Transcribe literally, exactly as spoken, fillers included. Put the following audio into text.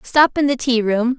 Stop in the tea room.